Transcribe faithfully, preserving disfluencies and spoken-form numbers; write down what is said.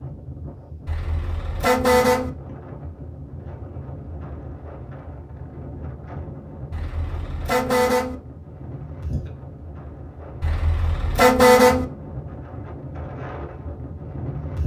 (no speech)